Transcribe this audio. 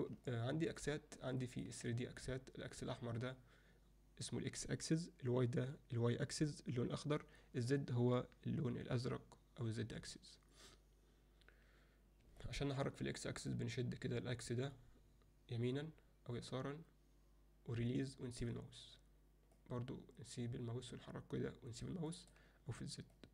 عندي اكسات، عندي في 3D اكسات. الاكس الاحمر ده اسمه الاكس اكسس، الواي ده الواي اكسس اللون الاخضر، الزد هو اللون الازرق او الزد اكسس. عشان نحرك في الاكس اكسس بنشد كده الاكس ده يمينا او يسارا وريليز ونسيب الماوس، برضو نسيب الماوس ونحرك كده ونسيب الماوس، او في الزد